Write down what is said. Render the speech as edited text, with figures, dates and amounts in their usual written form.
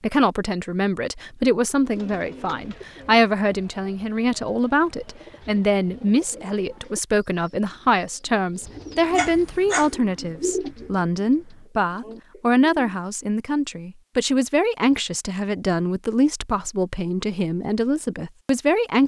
I cannot pretend to remember it, but it was something very fine. I overheard him telling Henrietta all about it. And then Miss Elliot was spoken of in the highest terms. There had been 3 alternatives: London, Bath, or another house in the country. But she was very anxious to have it done with the least possible pain to him and Elizabeth.